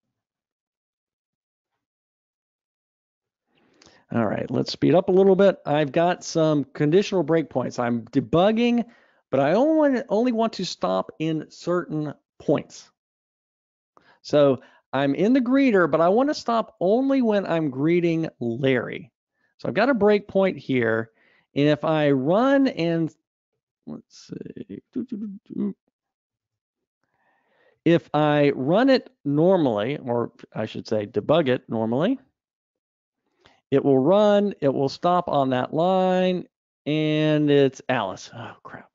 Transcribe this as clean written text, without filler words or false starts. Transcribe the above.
All right, let's speed up a little bit. I've got some conditional breakpoints. I'm debugging, but I only want to stop in certain points. So I'm in the greeter, but I want to stop only when I'm greeting Larry. So I've got a breakpoint here, and if I run and let's see, if I run it normally, or I should say debug it normally, it will run, it will stop on that line, and it's Alice. Oh, crap.